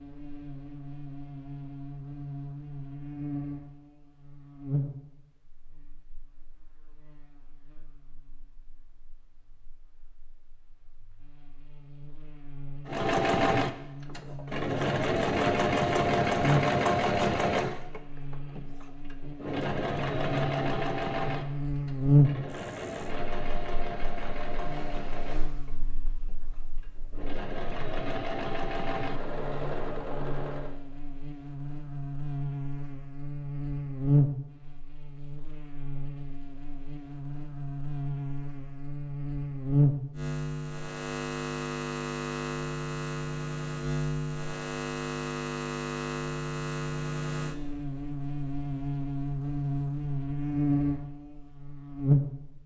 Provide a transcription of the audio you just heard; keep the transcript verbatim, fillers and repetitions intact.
(no speech)